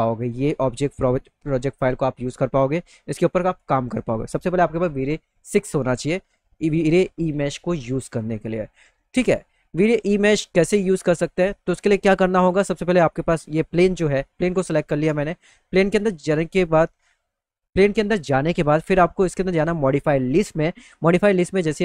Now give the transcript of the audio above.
पाओगे, ये object project file को आप यूज़ कर पाओगे, इसके ऊपर आप काम कर पाओगे। सबसे पहले आपके पास वीरे 6 होना चाहिए वीरे इमेज को यूज़ करने के लिए, ठीक है। वीरे इमेज कैसे यूज़ कर सकते हैं, तो उसके लिए क्या करना होगा, सबसे पहले आपके पास ये प्लेन जो है, प्लेन को सिलेक्ट कर लिया मैंने। प्लेन के अंदर जाने के बाद फिर आपको इसके अंदर जाना मॉडिफाई लिस्ट में। मॉडिफाई लिस्ट में जैसे